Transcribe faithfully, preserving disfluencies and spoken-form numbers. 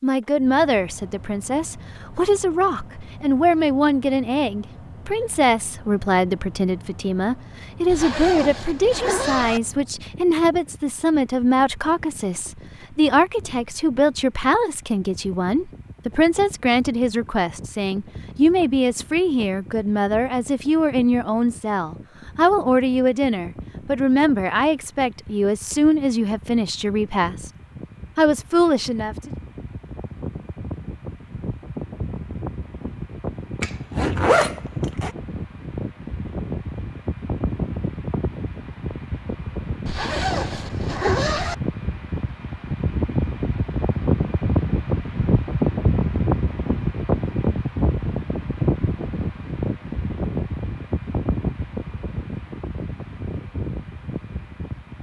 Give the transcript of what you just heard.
"My good mother," said the princess, "what is a rock, and where may one get an egg?" "Princess," replied the pretended Fatima, "it is a bird of prodigious size which inhabits the summit of Mount Caucasus. The architects who built your palace can get you one." The princess granted his request, saying, "You may be as free here, good mother, as if you were in your own cell. I will order you a dinner, but remember, I expect you as soon as you have finished your repast." I was foolish enough to...